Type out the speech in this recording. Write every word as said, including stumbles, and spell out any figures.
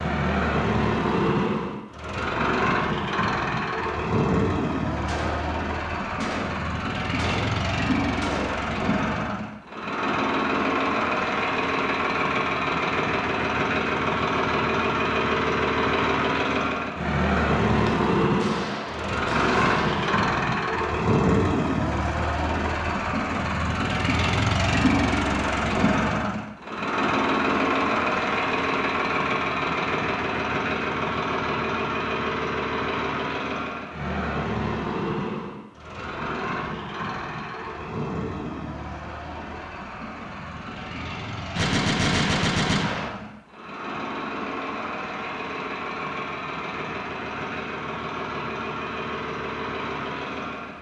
(no speech)